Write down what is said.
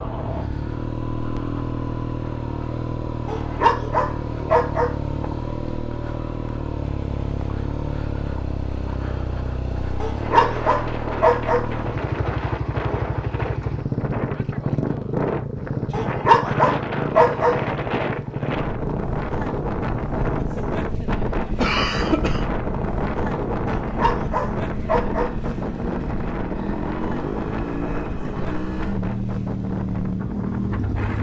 (no speech)